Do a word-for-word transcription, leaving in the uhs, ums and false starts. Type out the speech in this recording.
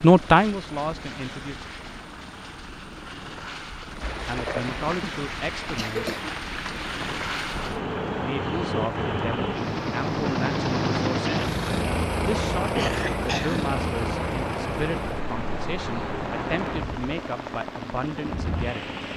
No time was lost in introducing and the climatological experiments made use of developing ample natural resources. This shortcut the drill masters, in the spirit of compensation, attempted to make up by abundant security.